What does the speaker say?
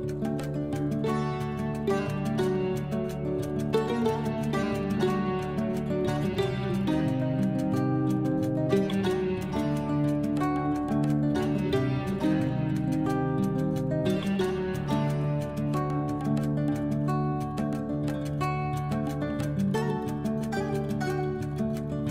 (no speech)